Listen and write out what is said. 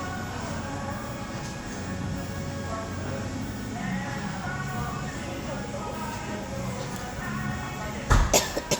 (no speech)